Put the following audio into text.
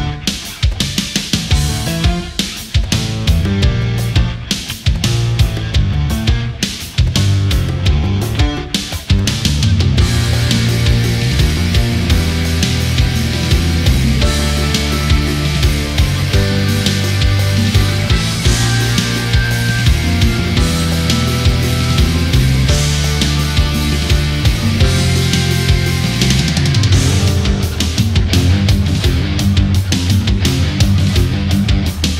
(no speech)